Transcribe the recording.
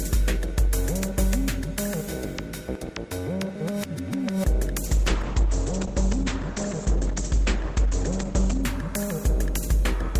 (no speech)